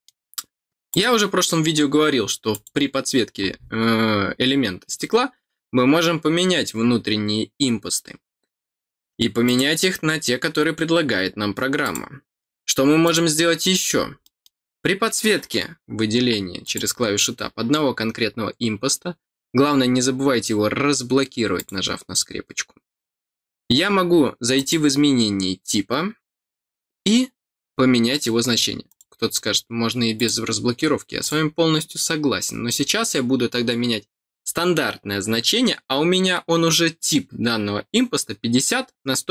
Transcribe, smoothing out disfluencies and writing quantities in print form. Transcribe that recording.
Я уже в прошлом видео говорил, что при подсветке элемента стекла мы можем поменять внутренние импосты и поменять их на те, которые предлагает нам программа. Что мы можем сделать еще? При подсветке выделения через клавишу Tab одного конкретного импоста, главное, не забывайте его разблокировать, нажав на скрепочку. Я могу зайти в изменение типа и поменять его значение. Кто-то скажет, можно и без разблокировки. Я с вами полностью согласен. Но сейчас я буду тогда менять стандартное значение, а у меня он уже тип данного импоста 50 на 100.